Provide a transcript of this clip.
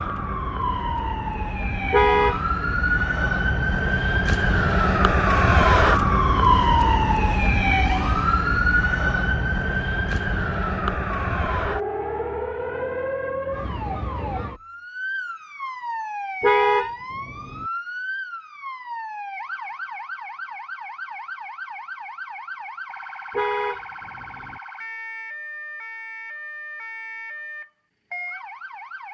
(no speech)